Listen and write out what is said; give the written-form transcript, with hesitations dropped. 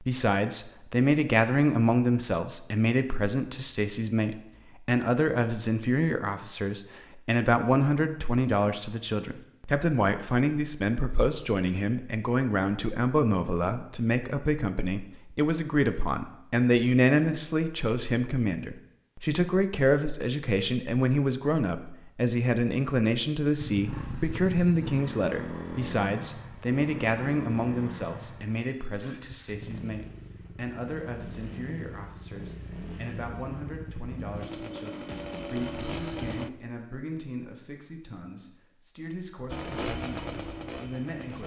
Besides, they made a gathering among themselves, and made a present to Stacy's mate, and other of his inferior officers, and about $120 to the children. Captain White, finding these men, proposed joining him, and going round to Ambonavoula to make up a company. It was agreed upon, and they unanimously chose him commander. She took great care of his education, and when he was grown up, as he had an inclination to the sea, procured him the king's letter. Besides, they made a gathering among themselves, and made a present to Stacy's mate, and other of his inferior officers, and about $120 to the children. His gang, and a brigantine of 60 tons, steered his course for Portsmouth, where they met in